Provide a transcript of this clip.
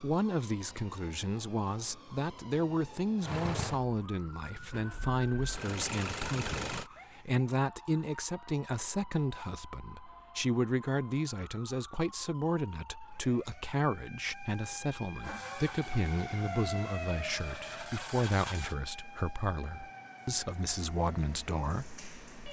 One of these conclusions was that there were things more solid in life than fine whiskers and title, and that in accepting a second husband she would regard these items as quite subordinate to a carriage and a settlement. Stick a pin in the bosom of thy shirt before thou enterest her parlour. Of Mrs. Wadman's door.